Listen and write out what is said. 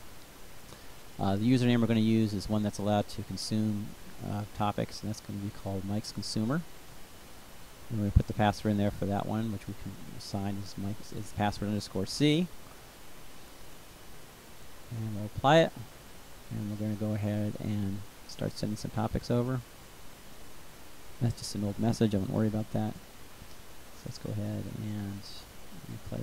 The username we're going to use is one that's allowed to consume topics, and that's going to be called Mike's Consumer. And we're going to put the password in there for that one, which we can assign as Mike's is password_C. And we'll apply it, and we're going to go ahead and start sending some topics over. That's just an old message, I won't worry about that. So let's go ahead and replay